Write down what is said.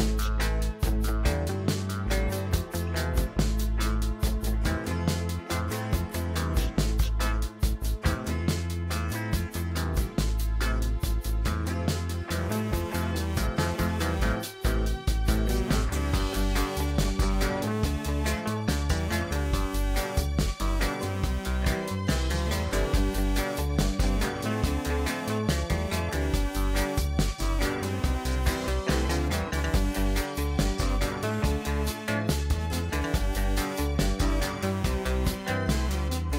(no speech)